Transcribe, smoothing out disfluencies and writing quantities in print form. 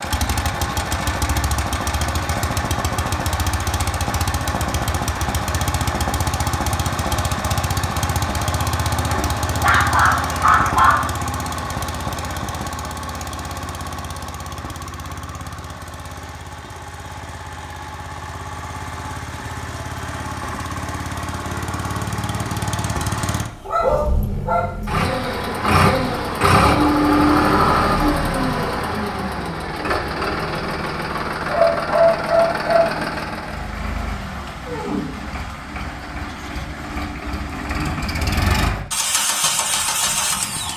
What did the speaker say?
(no speech)